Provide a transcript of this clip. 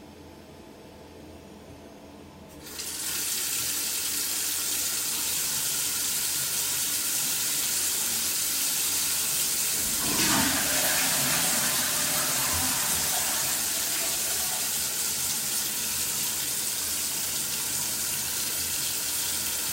(no speech)